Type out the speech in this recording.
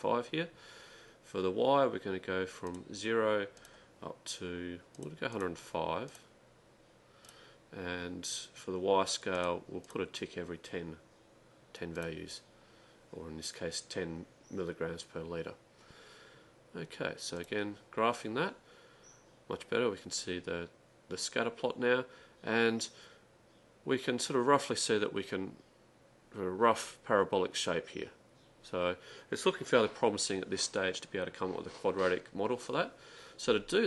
5 here. For the Y, we're going to go from 0 up to, we'll go 105. And for the Y scale, we'll put a tick every 10 values, or in this case 10 milligrams per litre. Okay, so again, graphing that, much better. We can see the scatter plot now, and we can sort of roughly see that we can have a rough parabolic shape here. So it's looking fairly promising at this stage to be able to come up with a quadratic model for that. So to do